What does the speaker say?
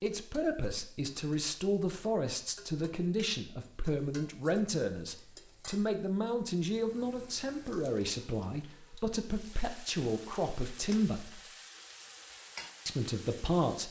Its purpose is to restore the forests to the condition of permanent rent earners, to make the mountains yield not a temporary supply, but a perpetual crop of timber. Of the parts